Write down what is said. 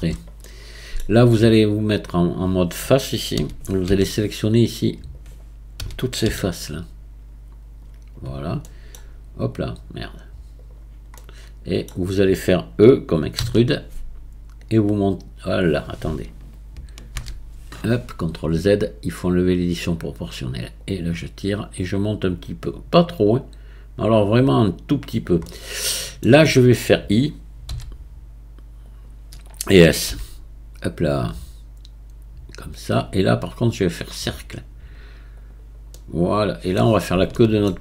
Là, vous allez vous mettre en mode face ici. Vous allez sélectionner ici toutes ces faces là. Voilà. Hop là, merde. Et vous allez faire E comme extrude. Et vous montez. Voilà, attendez. Hop, CTRL Z. Il faut enlever l'édition proportionnelle. Et là, je tire et je monte un petit peu. Pas trop, hein. Alors vraiment un tout petit peu. Là, je vais faire I et S. Hop là. Comme ça. Et là, par contre, je vais faire cercle. Voilà. Et là, on va faire la queue de notre